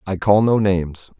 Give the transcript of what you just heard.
I call no names.